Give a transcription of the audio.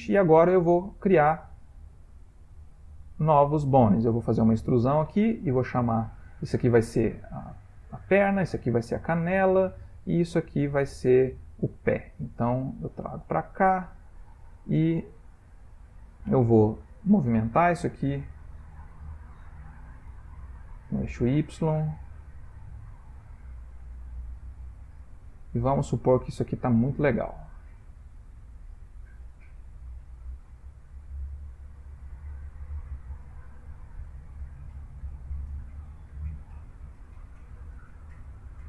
E agora eu vou criar novos bones. Eu vou fazer uma extrusão aqui e vou chamar, isso aqui vai ser a perna, isso aqui vai ser a canela e isso aqui vai ser o pé. Então eu trago para cá e eu vou movimentar isso aqui no eixo Y. E vamos supor que isso aqui está muito legal.